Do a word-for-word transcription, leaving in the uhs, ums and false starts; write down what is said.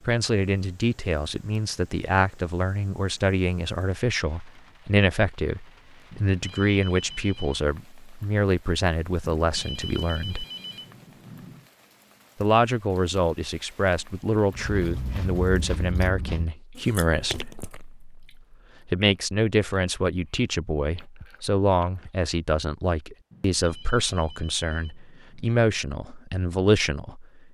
Translated into details, it means that the act of learning or studying is artificial and ineffective in the degree in which pupils are merely presented with a lesson to be learned. The logical result is expressed with literal truth in the words of an American humorist. It makes no difference what you teach a boy, so long as he doesn't like it. It is of personal concern, emotional and volitional,